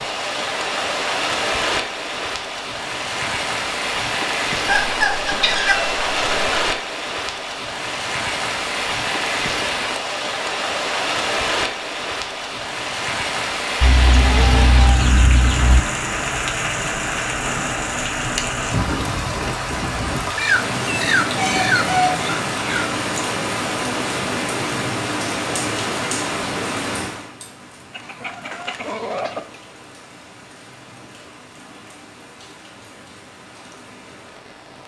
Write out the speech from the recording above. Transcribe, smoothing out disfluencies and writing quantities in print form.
(no speech)